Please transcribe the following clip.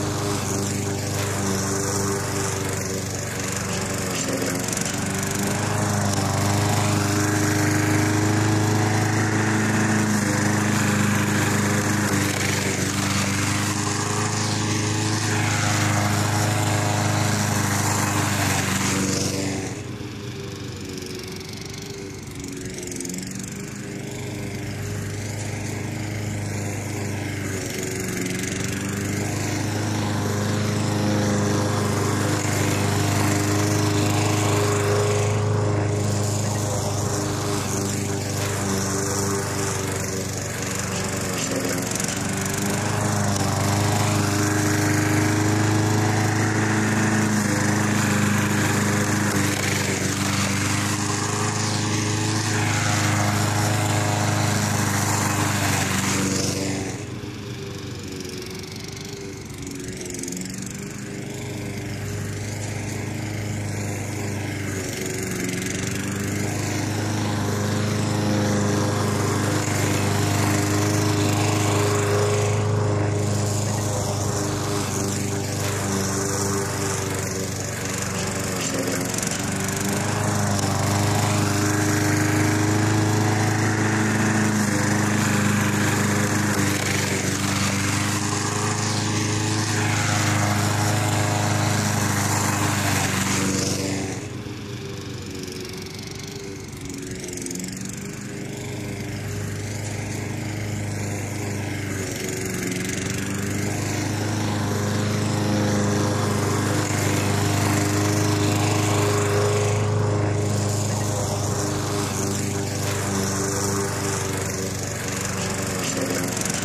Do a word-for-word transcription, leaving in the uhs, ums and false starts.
(no speech)